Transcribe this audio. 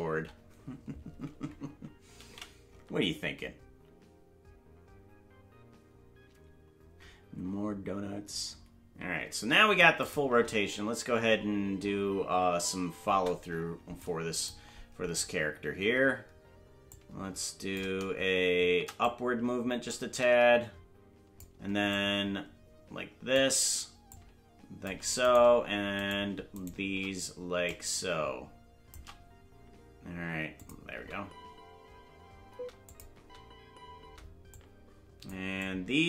Lord. What are you thinking? More donuts. Alright, so now we got the full rotation. Let's go ahead and do some follow-through for this character here. Let's do a upward movement just a tad. And then like this. Like so. And these like so. Alright, there we go. And these